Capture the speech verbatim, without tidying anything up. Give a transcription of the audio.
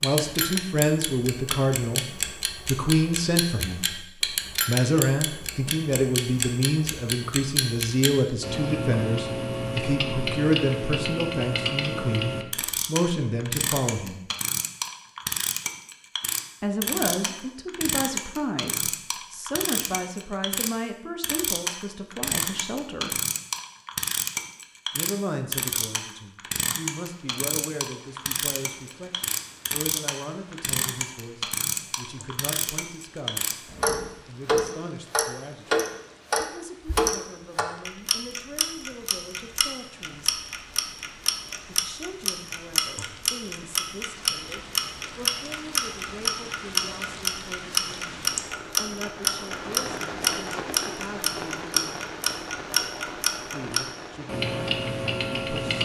Whilst the two friends were with the cardinal, the queen sent for him. Mazarin, thinking that it would be the means of increasing the zeal of his two defenders if he procured them personal thanks from the queen, motioned them to follow him. As it was, it took me by surprise, so much by surprise that my first impulse was to fly to shelter. Never mind, said the coadjutor. You must be well aware that this requires reflection. There was an ironical tone in his voice, which he could not quite disguise, and which astonished the coadjutor. It was a beautiful river morning in the dreary little village of twelve trees. The children, however, being sophisticated, were filled with a grateful curiosity for the dream, and let the children about the dream.